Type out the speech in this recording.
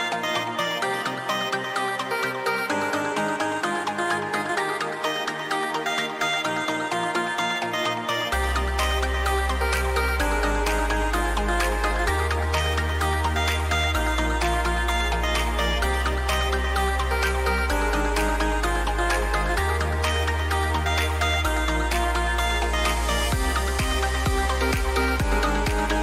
(no speech)